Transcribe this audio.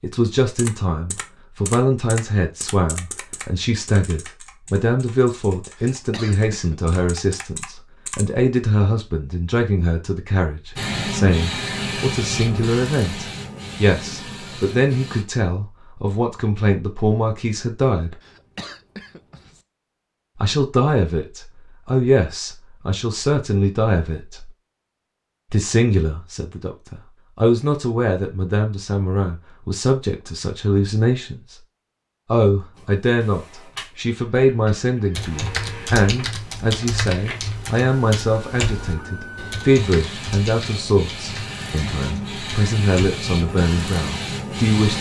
It was just in time, for Valentine's head swam, and she staggered. Madame de Villefort instantly hastened to her assistance, and aided her husband in dragging her to the carriage, saying, "What a singular event!" Yes, but then he could tell of what complaint the poor Marquise had died. "I shall die of it. Oh yes, I shall certainly die of it." "'Tis singular," said the doctor. "I was not aware that Madame de Saint-Méran was subject to such hallucinations." "Oh, I dare not. She forbade my sending to you, and, as you say, I am myself agitated, feverish, and out of sorts," went on, pressing her lips on the burning brow. "Do you wish